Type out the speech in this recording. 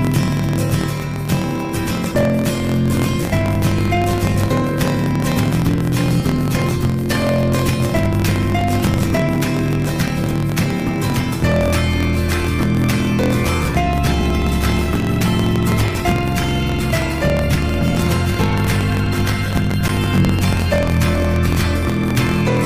(no speech)